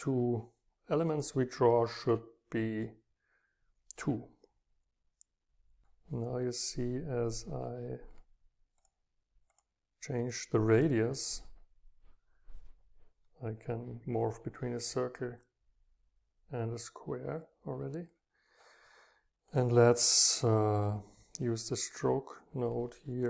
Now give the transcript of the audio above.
two elements we draw should be 2. Now you see as I change the radius, I can morph between a circle and a square already. And let's use the stroke node here